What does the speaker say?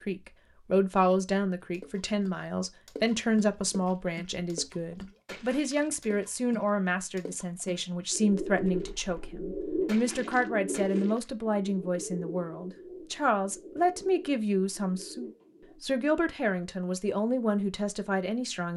Creek. Road follows down the creek for 10 miles, then turns up a small branch and is good. But his young spirit soon o'ermastered the sensation which seemed threatening to choke him, when Mr. Cartwright said in the most obliging voice in the world, "Charles, let me give you some soup." Sir Gilbert Harrington was the only one who testified any strong